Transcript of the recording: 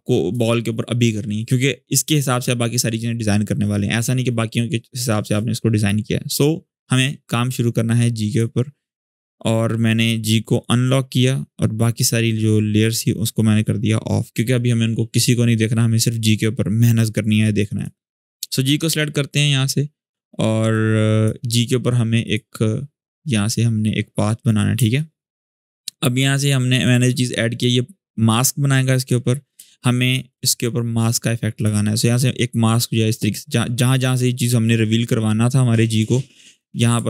को बॉल के ऊपर अभी करनी है, क्योंकि इसके हिसाब से आप बाकी सारी चीज़ें डिज़ाइन करने वाले हैं। ऐसा नहीं कि बाकियों के हिसाब से आपने इसको डिज़ाइन किया है। सो हमें काम शुरू करना है जी के ऊपर, और मैंने जी को अनलॉक किया और बाकी सारी जो लेयर्स थी उसको मैंने कर दिया ऑफ, क्योंकि अभी हमें उनको किसी को नहीं देखना, हमें सिर्फ जी के ऊपर मेहनत करनी है, देखना है। सो जी को सेलेक्ट करते हैं यहाँ से, और जी के ऊपर हमें यहाँ से हमने एक पाथ बनाना है, ठीक है। अब यहाँ से मैंने चीज़ ऐड की, ये मास्क बनाएगा, इसके ऊपर हमें इसके ऊपर मास्क का इफेक्ट लगाना है। सो यहाँ से एक मास्क जो है इस तरीके से जहाँ से ये चीज़ हमने रिवील करवाना था हमारे जी को, यहाँ पर